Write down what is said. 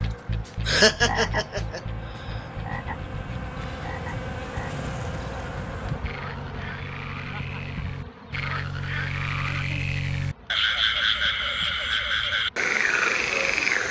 (no speech)